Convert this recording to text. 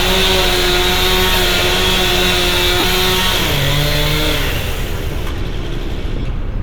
(no speech)